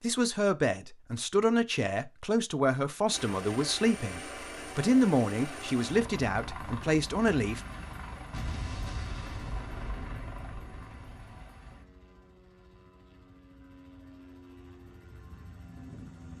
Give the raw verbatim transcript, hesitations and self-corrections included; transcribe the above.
This was her bed and stood on a chair close to where her foster mother was sleeping. But in the morning she was lifted out and placed on a leaf